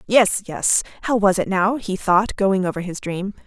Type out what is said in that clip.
Yes. How was it now? He thought, going over his dream.